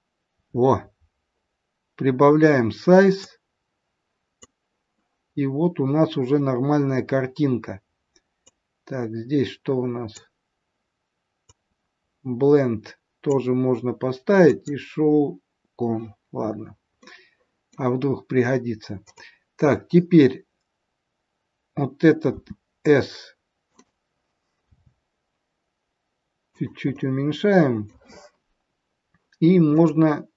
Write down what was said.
Прибавляем size. И вот у нас уже нормальная картинка. Так, здесь что у нас? Blend тоже можно поставить. И show con. Ладно. А вдруг пригодится. Так, теперь вот этот S чуть-чуть уменьшаем. И можно